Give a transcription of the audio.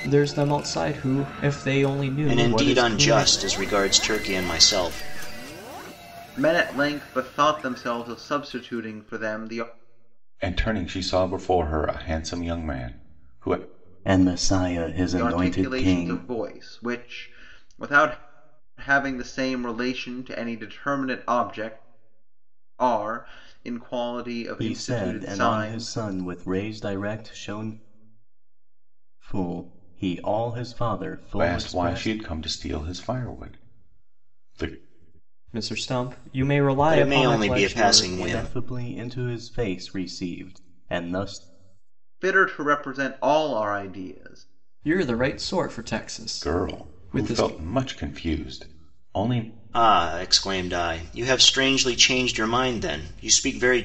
there's them outside who, if they only knew... And indeed unjust as regards Turkey and myself. Men at length bethought themselves of substituting for them the... And turning she saw before her a handsome young man, who... And Messiah, his anointed king. Of voice, which, without having the same relation to any determinate object, are, in quality of instituted signs... And on his sun with rays direct shone full, he all his father full asked why she had come to steal his firewood. Mr. Stump, you may rely upon... It may only be a passing whim. Ineffably into his face received, and thus... Fitter to represent all our ideas. You're the right sort for Texas. Girl, who felt much confused. Only... Ah, exclaimed I, you have strangely changed your mind then. You speak very